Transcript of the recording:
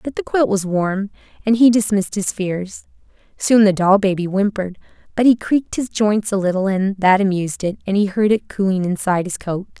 that the quilt was warm, and he dismissed his fears. Soon the doll baby whimpered, but he creaked his joints a little, and that amused it, and he heard it cooing inside his coat.